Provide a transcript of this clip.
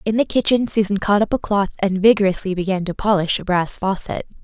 In the kitchen, Susan caught up a cloth and vigorously began to polish a brass faucet.